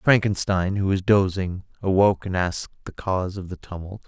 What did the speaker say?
Frankenstein, who was dozing, awoke and asked the cause of the tumult.